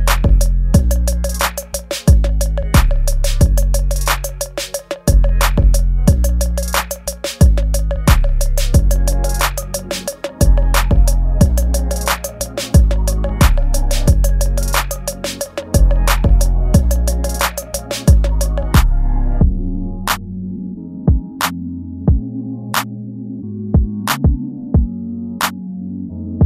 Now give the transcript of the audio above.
(no speech)